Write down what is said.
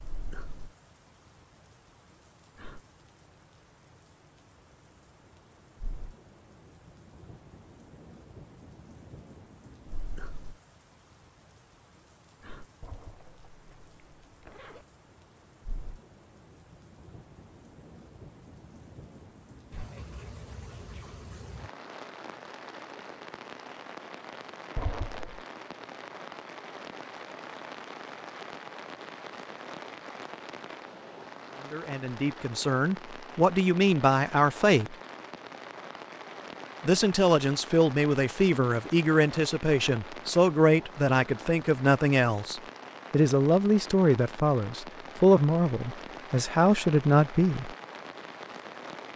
And in deep concern, what do you mean by our fate? This intelligence filled me with a fever of eager anticipation, so great that I could think of nothing else. It is a lovely story that follows, full of marvel, as how should it not be?